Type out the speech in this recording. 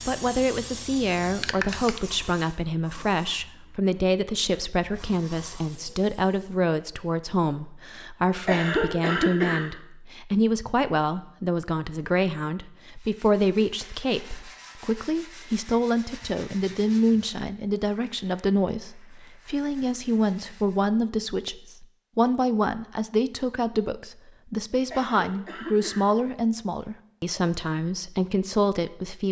But whether it was the sea air, or the hope which sprung up in him afresh from the day that the ship spread her canvas and stood out of the roads towards home, our friend began to amend, and he was quite well, though as gaunt as a greyhound, before they reached the Cape. Quickly he stole on tiptoe in the dim moonshine in the direction of the noise, feeling as he went for one of the switches. One by one, as they took out the books, the space behind grew smaller and smaller. Sometimes, and consoled it with few